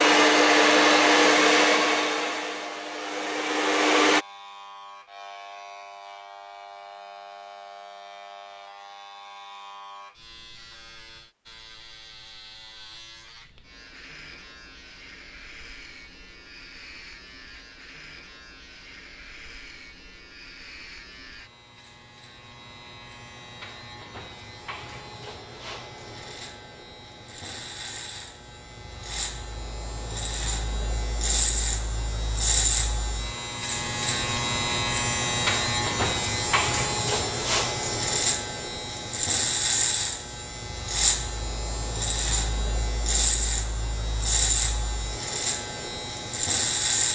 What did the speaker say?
(no speech)